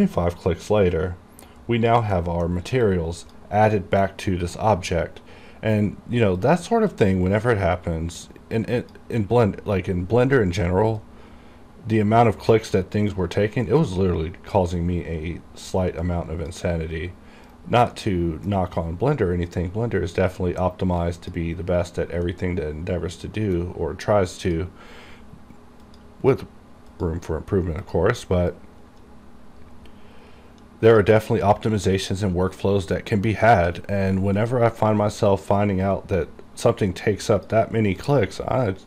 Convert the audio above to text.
5 clicks later, we now have our materials added back to this object. And that sort of thing, whenever it happens in Blender in general, the amount of clicks that things were taking, it was literally causing me a slight amount of insanity. Not to knock on Blender or anything, Blender is definitely optimized to be the best at everything that it endeavors to do, or tries to, with room for improvement of course, but there are definitely optimizations and workflows that can be had, and whenever I find myself finding out that something takes up that many clicks,